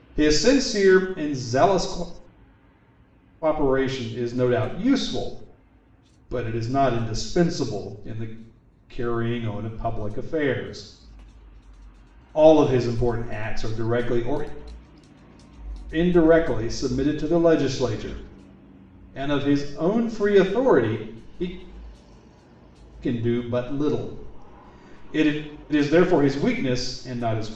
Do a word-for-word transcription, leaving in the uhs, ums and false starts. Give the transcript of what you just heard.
His sincere and zealous cooperation is no doubt useful, but it is not indispensable in the carrying on of public affairs. All of his important acts are directly or indirectly submitted to the legislature, and of his own free authority he can do but little. It is therefore his weakness and not his